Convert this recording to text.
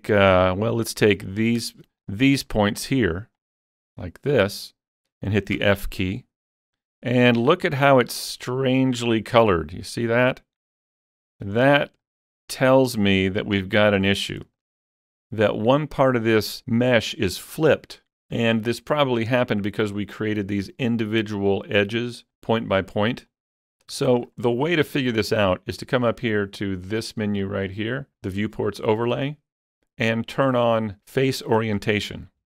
well, let's take these points here, like this, and hit the F key. And look at how it's strangely colored. You see that? That tells me that we've got an issue. That one part of this mesh is flipped. And this probably happened because we created these individual edges, point by point. So the way to figure this out is to come up here to this menu right here, the Viewports overlay, and turn on Face Orientation.